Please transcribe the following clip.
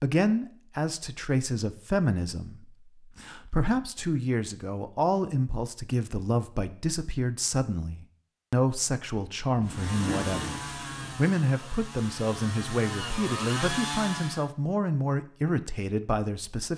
Again, as to traces of feminism, perhaps 2 years ago, all impulse to give the love bite disappeared suddenly. No sexual charm for him whatever. Women have put themselves in his way repeatedly, but he finds himself more and more irritated by their specific